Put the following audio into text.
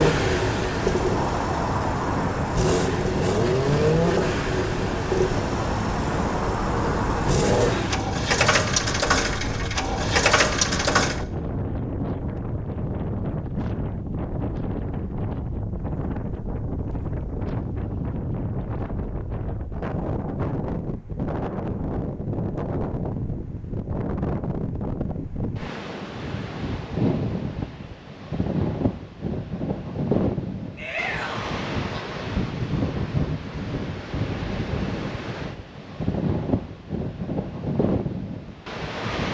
(no speech)